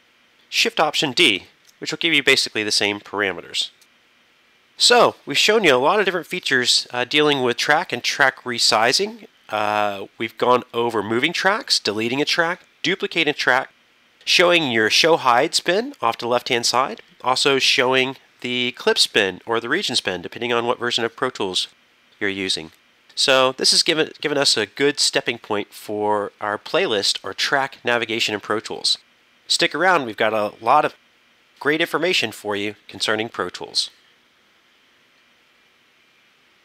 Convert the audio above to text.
Shift-Option-D, which will give you basically the same parameters. So, we've shown you a lot of different features dealing with track and track resizing. We've gone over moving tracks, deleting a track, duplicating a track, showing your show hide spin off to the left-hand side, also showing the clip spin or the region spin, depending on what version of Pro Tools you're using. So this has given us a good stepping point for our playlist or track navigation in Pro Tools. Stick around, we've got a lot of great information for you concerning Pro Tools.